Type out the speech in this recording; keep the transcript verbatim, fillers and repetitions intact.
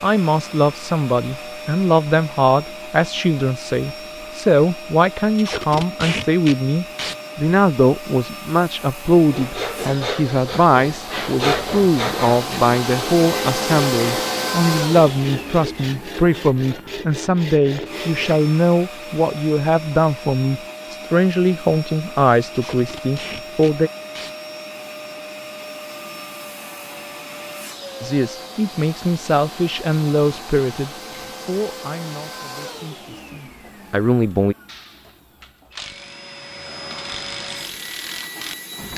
I must love somebody, and love them hard, as children say. So, why can't you come and stay with me? Rinaldo was much applauded, and his advice was approved of by the whole assembly. Only love me, trust me, pray for me, and someday you shall know what you have done for me. Strangely haunting eyes to Christie, for the this, it makes me selfish and low-spirited, for I'm not a bit interesting. I really believe